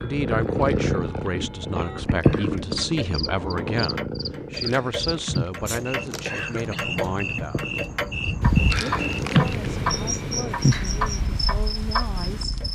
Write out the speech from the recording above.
Indeed, I'm quite sure that Grace does not expect even to see him ever again. She never says so, but I know that she's made up her mind about it.